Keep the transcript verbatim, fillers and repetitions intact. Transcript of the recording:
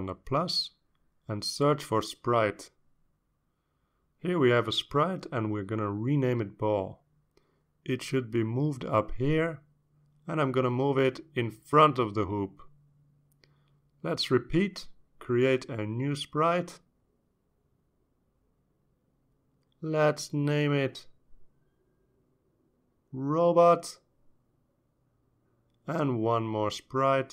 on the plus and search for sprite. Here we have a sprite and we're gonna rename it ball. It should be moved up here and I'm gonna move it in front of the hoop. Let's repeat, create a new sprite. Let's name it robot. And one more sprite.